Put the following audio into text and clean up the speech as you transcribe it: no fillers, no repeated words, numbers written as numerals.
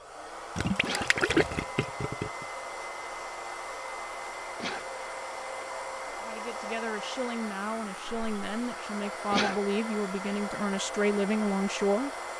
Together a shilling now and a shilling then that shall make father believe you are beginning to earn a stray living along shore.